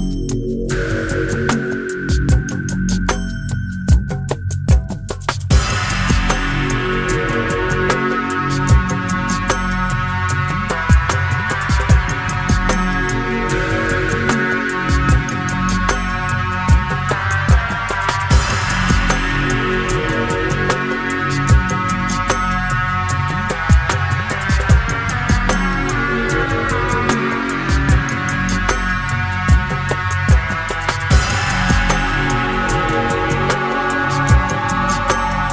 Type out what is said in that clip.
(no speech)